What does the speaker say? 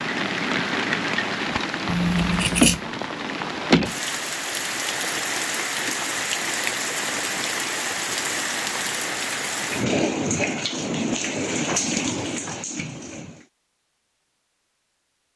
(no speech)